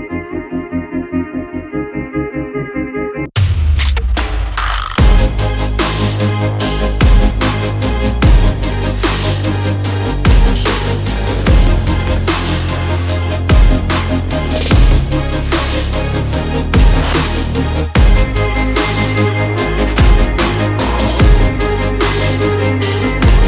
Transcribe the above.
(no speech)